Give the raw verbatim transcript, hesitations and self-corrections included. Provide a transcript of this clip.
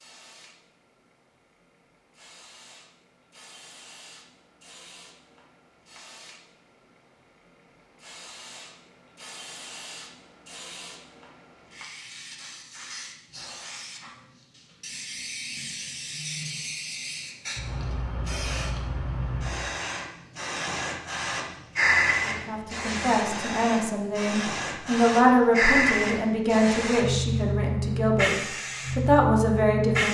And the latter repented and began to wish she had written to Gilbert, but that was a very different